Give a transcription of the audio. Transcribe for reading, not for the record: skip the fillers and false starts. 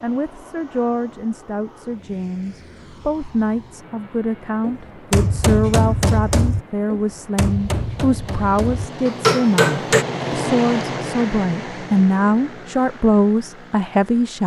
and with Sir George and stout Sir James, both knights of good account, good Sir Ralph Raby there was slain, whose prowess did surmount swords so bright, and now sharp blows, a heavy shout.